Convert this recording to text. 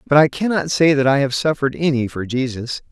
But I cannot say that I have suffered any for Jesus.